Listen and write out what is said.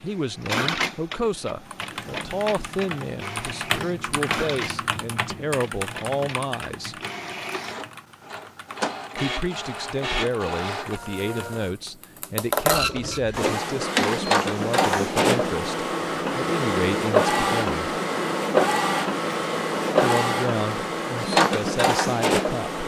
He was named Hokosa, a tall, thin man with a spiritual face and terrible, calm eyes. He preached extemporarily with the aid of notes, and it cannot be said that his discourse was remarkable for interest, at any rate in its beginning. On the ground, Umsuka set aside the cup.